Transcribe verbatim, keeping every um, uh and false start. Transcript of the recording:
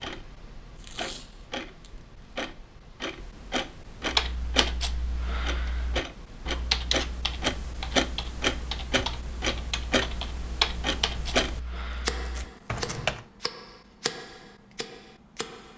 (no speech)